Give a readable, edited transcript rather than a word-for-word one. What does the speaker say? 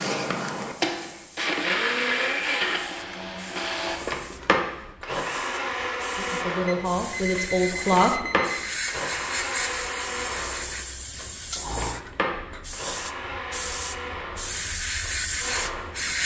The little hall with its old clock.